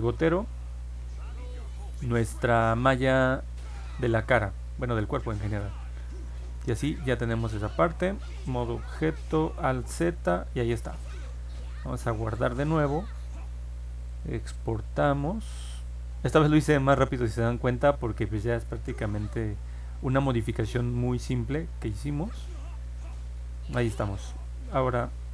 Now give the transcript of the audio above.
Gotero, nuestra malla de la cara, bueno, del cuerpo en general. Y así ya tenemos esa parte. Modo objeto, Alt Z, y ahí está. Vamos a guardar de nuevo. Exportamos. Esta vez lo hice más rápido, si se dan cuenta, porque pues ya es prácticamente una modificación muy simple que hicimos. Ahí estamos. Ahora